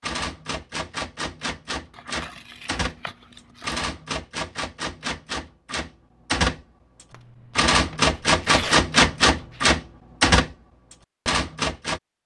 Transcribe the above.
(no speech)